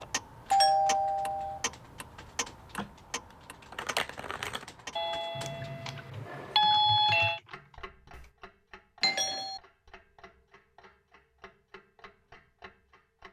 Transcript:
(no speech)